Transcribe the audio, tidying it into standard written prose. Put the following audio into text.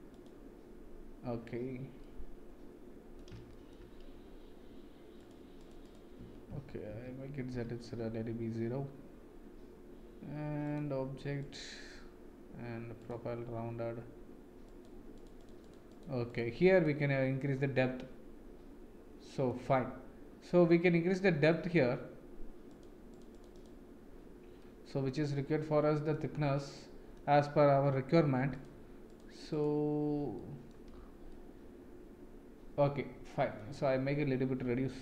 Okay. Okay, I make it set its let it be 0 and object and profile rounded. Okay, here we can increase the depth. So fine, so we can increase the depth here, so which is required for us the thickness as per our requirement. So okay, fine, so I make a little bit reduce.